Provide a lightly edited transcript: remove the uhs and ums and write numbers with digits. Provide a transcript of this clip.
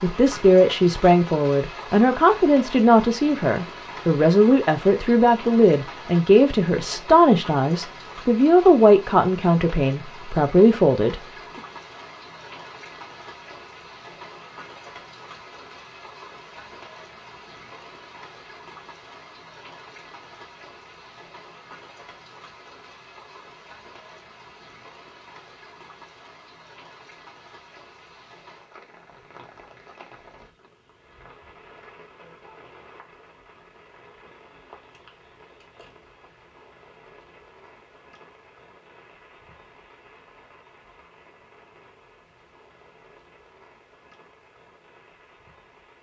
With this spirit she sprang forward, and her confidence did not deceive her. Her resolute effort threw back the lid, and gave to her astonished eyes the view of a white cotton counterpane, properly folded.